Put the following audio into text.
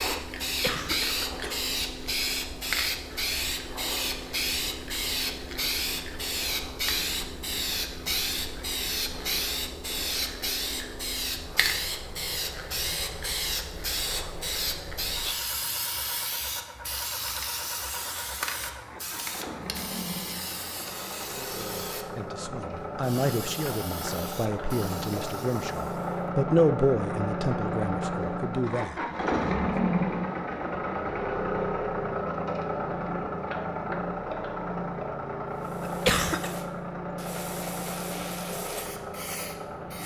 I might have shielded myself by appealing to Mr. Grimshaw, but no boy in the Temple Grammar School could do that.